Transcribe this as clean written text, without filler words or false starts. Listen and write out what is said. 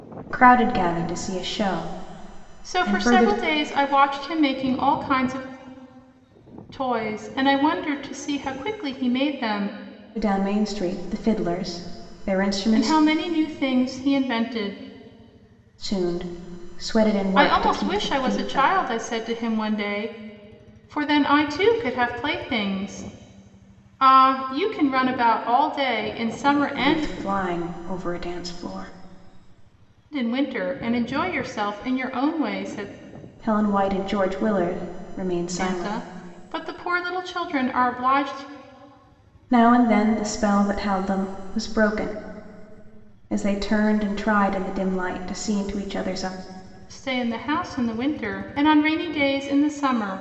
crowded gathered to see a show. So for several days I watched him making all kinds of toys, and I wondered to see how quickly he made them. Down Main Street, the fiddlers, their instruments, and how many new things he invented. Tuned, sweated and worked. I almost wish I was a child, I said to him one day, for then I too could have playthings. Ah, you can run about all day in summer and flying over a dance floor in winter and enjoy yourself in your own way, said Helen White and George Willard remained silent. But the poor little children are obliged. Now and then the spell that held them was broken, as they turned and tried in the dim light to see into each other's eyes. Stay in the house in the winter, and on rainy days in the summer.